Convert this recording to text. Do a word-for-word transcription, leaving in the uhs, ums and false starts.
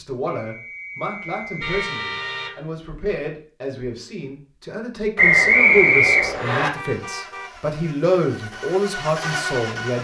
Mister Waller, Mike liked him personally and was prepared, as we have seen, to undertake considerable risks in his defense, but he loathed with all his heart and soul the